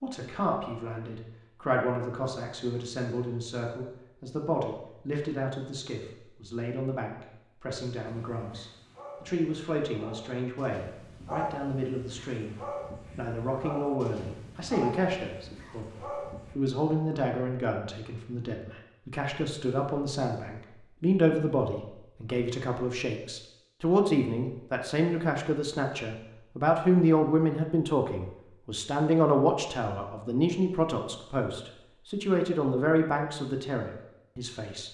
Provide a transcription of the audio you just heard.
"What a carp you've landed!" cried one of the Cossacks who had assembled in a circle as the body, lifted out of the skiff, was laid on the bank, pressing down the grass. The tree was floating in a strange way, right down the middle of the stream, neither rocking nor whirling. "I say, Lukashka," said Paul, who was holding the dagger and gun taken from the dead man. Lukashka stood up on the sandbank, leaned over the body, and gave it a couple of shakes. Towards evening, that same Lukashka the Snatcher, about whom the old women had been talking, was standing on a watchtower of the Nizhny Prototsk post, situated on the very banks of the Terek. His face,